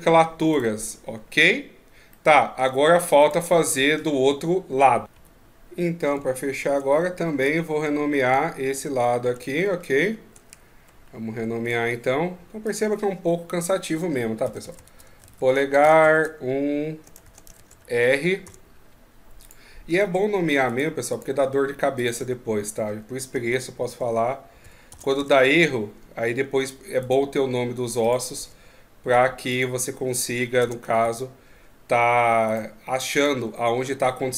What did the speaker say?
nomenclaturas, ok? Tá, agora falta fazer do outro lado. Então, para fechar agora, também vou renomear esse lado aqui, ok? Vamos renomear então. Então perceba que é um pouco cansativo mesmo, tá, pessoal? Polegar 1R. E é bom nomear mesmo, pessoal, porque dá dor de cabeça depois, tá? Por experiência eu posso falar. Quando dá erro, aí depois é bom ter o nome dos ossos para que você consiga, no caso, tá achando aonde está acontecendo